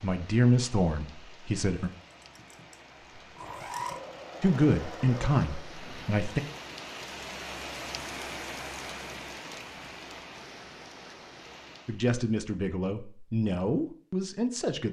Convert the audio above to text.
"My dear Miss Thorne," he said, "too good and kind, and I think..." suggested Mr. Bigelow. "No, it was in such good